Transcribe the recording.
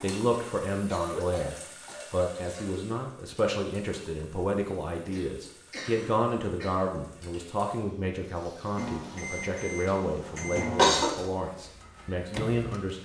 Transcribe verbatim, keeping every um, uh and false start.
They looked for M. Danglars, but as he was not especially interested in poetical ideas, he had gone into the garden and was talking with Major Cavalcanti on the projected railway from Lake Lewis to Florence. Maximilian understood